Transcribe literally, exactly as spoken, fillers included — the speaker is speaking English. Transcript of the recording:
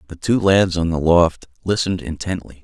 The two lads on the loft listened intently.